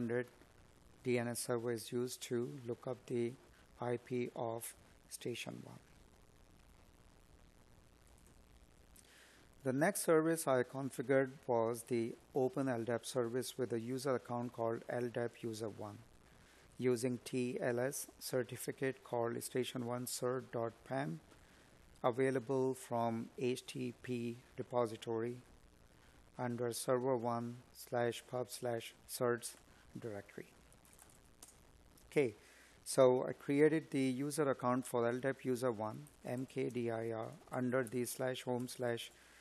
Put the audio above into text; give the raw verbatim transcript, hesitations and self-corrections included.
hundred D N S server is used to look up the I P of station one. The next service I configured was the Open L D A P service with a user account called L D A P user one using T L S certificate called station one cert dot P A M available from H T T P repository under server one slash pub slash certs directory. Okay, so I created the user account for L D A P user one mkdir under the slash home slash